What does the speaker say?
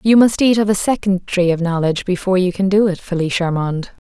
You must eat of a second tree of knowledge before you can do it, Felice Armand.